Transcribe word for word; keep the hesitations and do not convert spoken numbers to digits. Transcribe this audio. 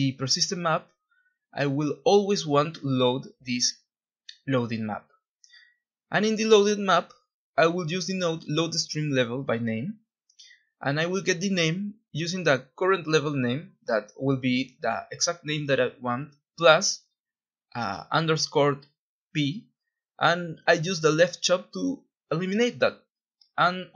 the persistent map, I will always want to load this loading map. And in the loaded map, I will use the node load stream level by name, and I will get the name using the current level name that will be the exact name that I want plus uh, underscore p, and I use the left chop to eliminate that. And